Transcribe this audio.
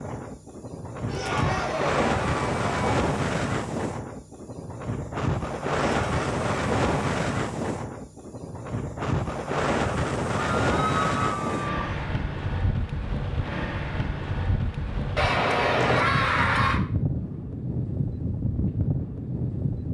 (no speech)